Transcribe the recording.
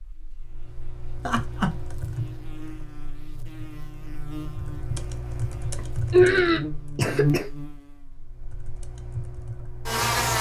(no speech)